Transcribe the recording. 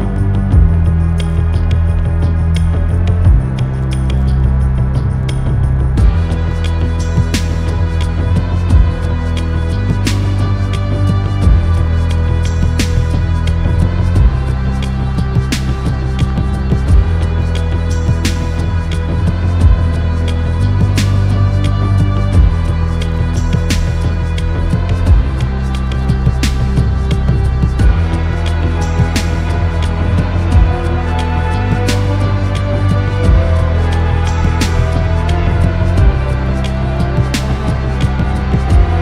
(no speech)